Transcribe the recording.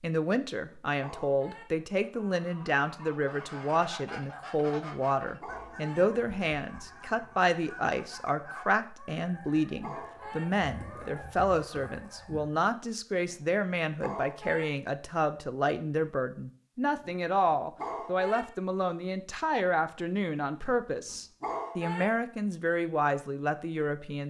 In the winter, I am told, they take the linen down to the river to wash it in the cold water, and though their hands, cut by the ice, are cracked and bleeding, the men, their fellow servants, will not disgrace their manhood by carrying a tub to lighten their burden. Nothing at all, though I left them alone the entire afternoon on purpose. The Americans very wisely let the Europeans